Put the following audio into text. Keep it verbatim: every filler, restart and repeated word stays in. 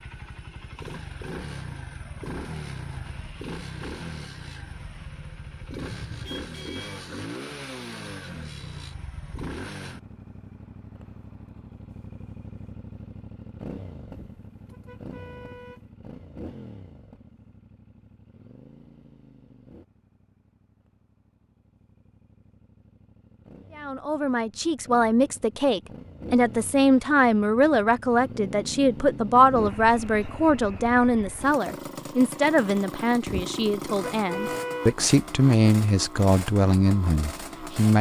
Down over my cheeks while I mixed the cake, and at the same time Marilla recollected that she had put the bottle of raspberry cordial down in the cellar, instead of in the pantry as she had told Anne. Rick seeked to remain his God dwelling in him. He might